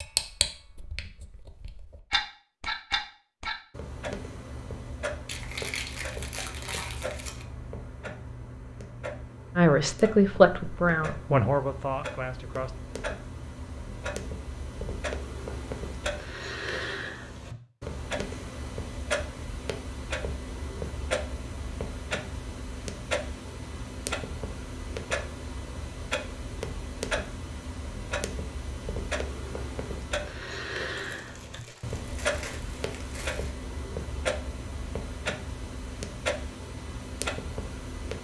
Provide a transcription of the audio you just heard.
Iris thickly flecked with brown. One horrible thought glanced across.